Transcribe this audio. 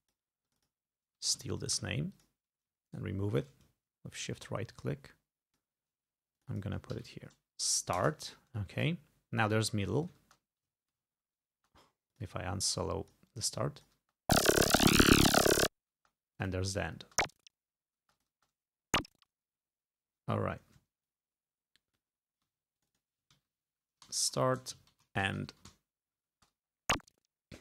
steal this name and remove it with shift right click. I'm going to put it here. Start. Okay. Now there's middle. If I unsolo the start. And there's the end. All right. Start, end.